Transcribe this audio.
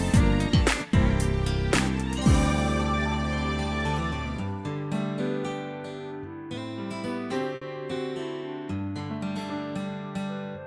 (no speech)